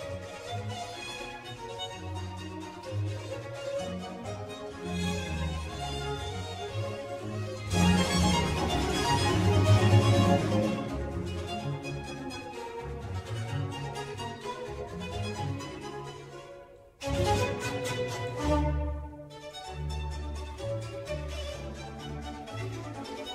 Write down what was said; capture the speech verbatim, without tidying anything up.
(no speech)